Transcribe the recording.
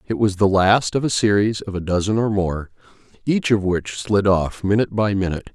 It was the last of a series of a dozen or more, each of which slid off minute by minute,